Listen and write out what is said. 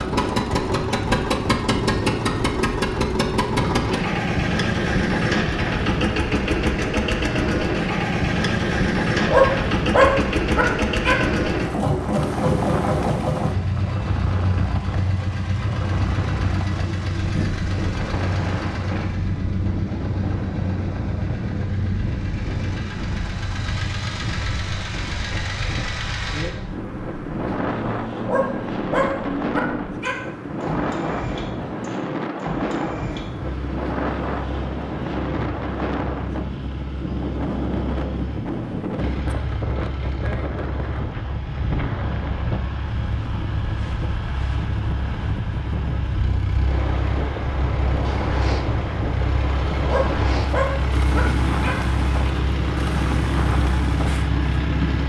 (no speech)